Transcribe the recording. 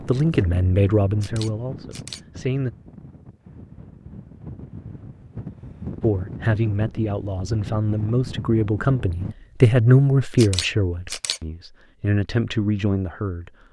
The Lincoln men made Robin's farewell also, saying that for having met the outlaws and found them most agreeable company, they had no more fear of Sherwood. In an attempt to rejoin the herd,